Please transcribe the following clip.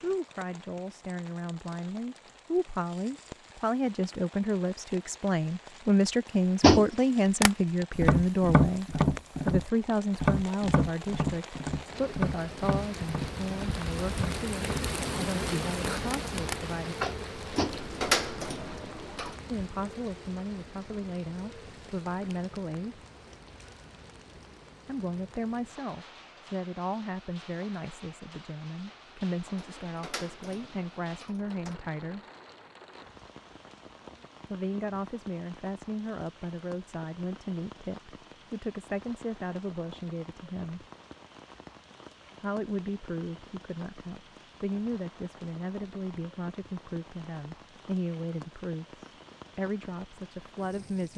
"Ooh," cried Joel, staring around blindly. "Ooh, Polly." Polly had just opened her lips to explain when Mr. King's portly, handsome figure appeared in the doorway. "For the 3,000 square miles of our district, what with our saws and the storms and the working fields, although it is impossible to provide it. Impossible if the money were properly laid out to provide medical aid. I'm going up there myself, so that it all happens very nicely," said the gentleman, commencing to start off briskly and grasping her hand tighter. Levine got off his mare and, fastening her up by the roadside, went to meet Pip, who took a second sip out of a bush and gave it to him. How it would be proved, he could not tell, but he knew that this would inevitably be logically proved to him, and he awaited the proofs. Every drop such a flood of misery